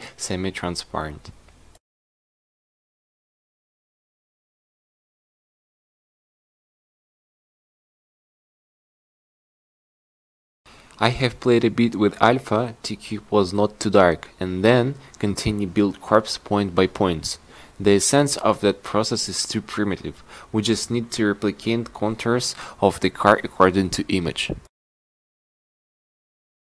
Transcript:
semi-transparent. I have played a bit with alpha to keep was not too dark, and then continue build corpse point by points. The essence of that process is too primitive. We just need to replicate contours of the car according to image.